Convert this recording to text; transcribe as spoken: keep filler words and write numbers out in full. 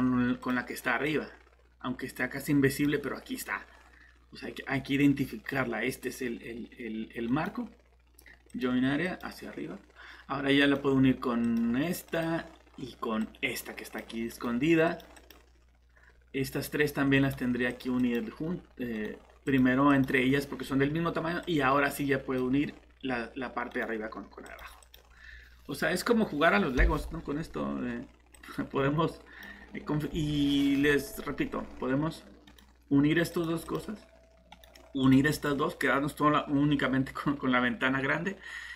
con, con la que está arriba. Aunque está casi invisible, pero aquí está. Pues hay que, hay que identificarla. Este es el, el, el, el marco. Join area hacia arriba. Ahora ya la puedo unir con esta y con esta que está aquí escondida. Estas tres también las tendría que unir eh, primero entre ellas porque son del mismo tamaño. Y ahora sí ya puedo unir la, la parte de arriba con, con la de abajo. O sea, es como jugar a los Legos, ¿no? Con esto eh, podemos... Eh, y les repito, podemos unir estas dos cosas. Unir estas dos, quedarnos toda la, únicamente con, con la ventana grande.